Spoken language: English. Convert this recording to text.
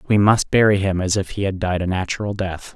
We must bury him as if he had died a natural death.